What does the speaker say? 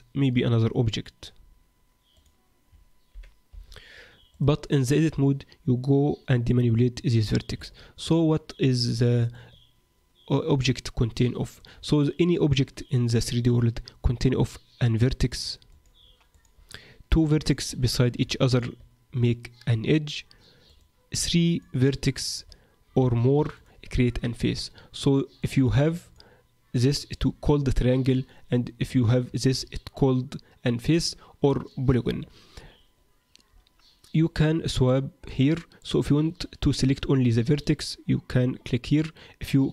maybe another object. But in the edit mode, you go and manipulate this vertex. So what is the object contain of? So any object in the 3D world contain of an vertex, two vertices beside each other make an edge, three vertices or more create an face. So if you have this, it called the triangle, and if you have this, it called an face or polygon. You can swap here. So if you want to select only the vertex, you can click here. If you